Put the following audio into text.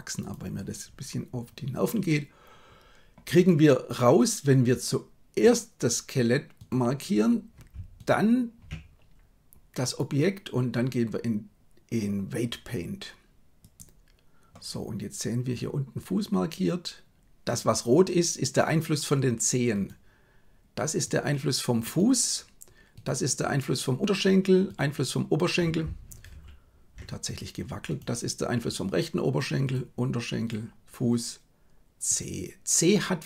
wachsen. Aber wenn mir das ein bisschen auf die Nerven geht, kriegen wir raus, wenn wir zuerst das Skelett markieren, dann das Objekt und dann gehen wir in Weight Paint. So, und jetzt sehen wir hier unten Fuß markiert. Das, was rot ist, ist der Einfluss von den Zehen. Das ist der Einfluss vom Fuß. Das ist der Einfluss vom Unterschenkel, Einfluss vom Oberschenkel. Tatsächlich gewackelt. Das ist der Einfluss vom rechten Oberschenkel, Unterschenkel, Fuß, Zeh. Zeh hat